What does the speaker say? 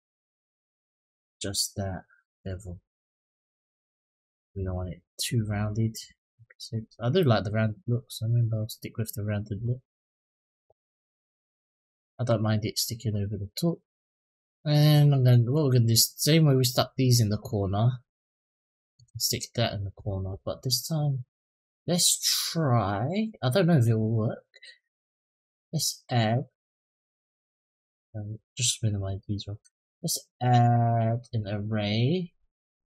just that level. We don't want it too rounded. I do like the rounded look, so maybe I'll stick with the rounded look. I don't mind it sticking over the top. And what we're gonna do is same way we stuck these in the corner. Stick that in the corner, but this time let's try. I don't know if it will work. Let's add. Just minimize these ones. Let's add an array